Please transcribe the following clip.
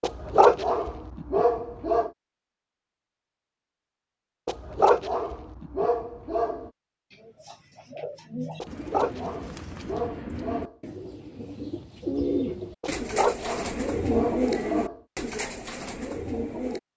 (no speech)